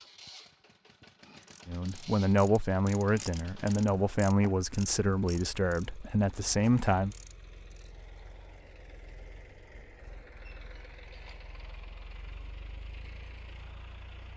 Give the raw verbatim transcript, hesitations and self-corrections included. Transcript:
Noon, when the noble family were at dinner, and the noble family was considerably disturbed, and at the same time